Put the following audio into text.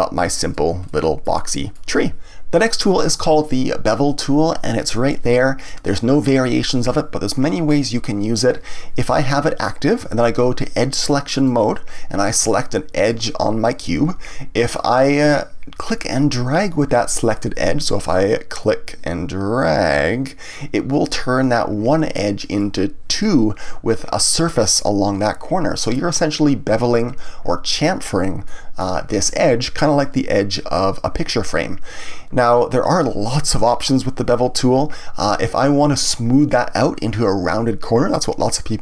my simple little boxy tree. The next tool is called the bevel tool, and it's right there. There's no variations of it, but there's many ways you can use it. If I have it active and then I go to edge selection mode and I select an edge on my cube, if I click and drag with that selected edge, so if I click and drag, it will turn that one edge into two with a surface along that corner. So you're essentially beveling or chamfering this edge, kind of like the edge of a picture frame. Now, there are lots of options with the bevel tool. If I want to smooth that out into a rounded corner, that's what lots of people